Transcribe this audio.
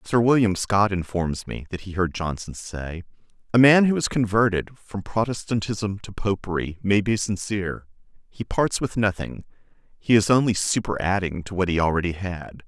Sir William Scott informs me that he heard Johnson say, "A man who is converted from Protestantism to popery may be sincere. He parts with nothing. He is only superadding to what he already had.